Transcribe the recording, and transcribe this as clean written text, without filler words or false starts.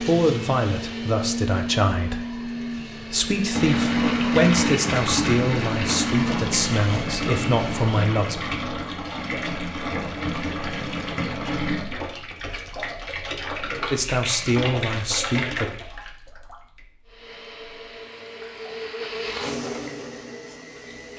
Poor violet, thus did I chide: "Sweet thief, whence didst thou steal thy sweet that smells, if not from my love's didst thou steal thy sweet that..."